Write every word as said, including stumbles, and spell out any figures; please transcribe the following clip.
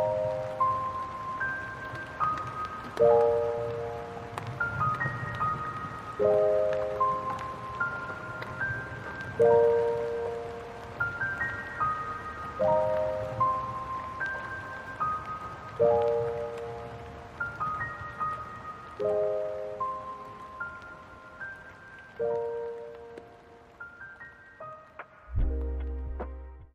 (no speech)